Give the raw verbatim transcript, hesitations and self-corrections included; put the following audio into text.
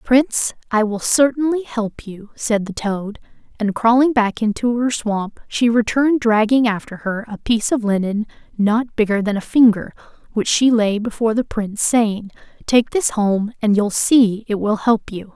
"Prince, I will certainly help you," said the toad, and crawling back into her swamp, she returned dragging after her a piece of linen not bigger than a finger, which she laid before the prince, saying, "Take this home, and you'll see it will help you."